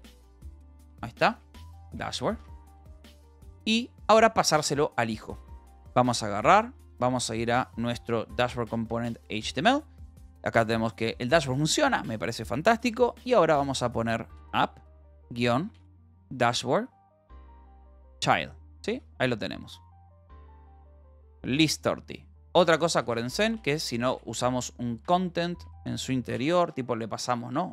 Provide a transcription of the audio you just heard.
Ahí está. Dashboard. Y ahora pasárselo al hijo. Vamos a agarrar. Vamos a ir a nuestro Dashboard Component HTML. Acá tenemos que el dashboard funciona. Me parece fantástico. Y ahora vamos a poner app-dashboard child. ¿Sí? Ahí lo tenemos. List30. Otra cosa, acuérdense que si no usamos un content en su interior, tipo le pasamos, ¿no?